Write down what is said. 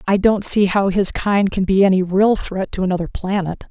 I don't see how his kind can be any real threat to another planet.